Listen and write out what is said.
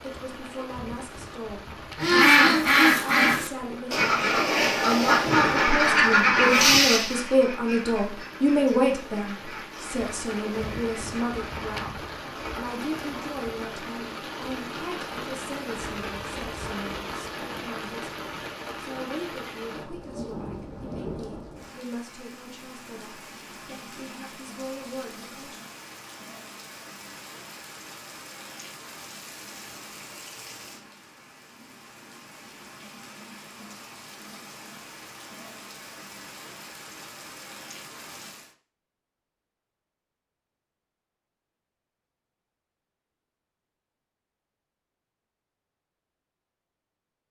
Because before my mask stole. I'm not going to his bed on the door. You may wait there, said Solomon with a smothered growl. And I did enjoy your time. I am quite at the service here, said Solomon. So I wait with you quick as you like. Indeed, we must take no chance for that. Yet we have his holy word.